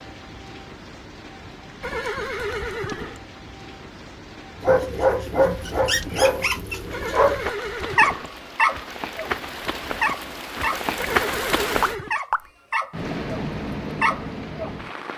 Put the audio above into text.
(no speech)